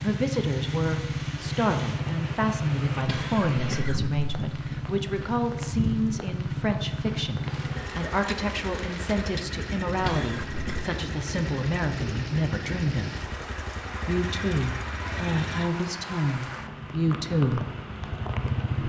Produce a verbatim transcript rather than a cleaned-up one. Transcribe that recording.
Her visitors were startled and fascinated by the foreignness of this arrangement, which recalled scenes in French fiction, and architectural incentives to immorality, such as the simple American never dreamed of. You too, oh, all this time, you too.